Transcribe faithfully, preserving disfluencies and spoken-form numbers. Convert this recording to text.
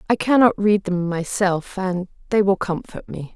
I cannot read them myself, and they will comfort me.